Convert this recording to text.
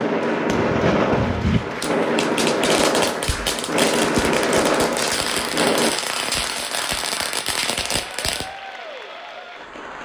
(no speech)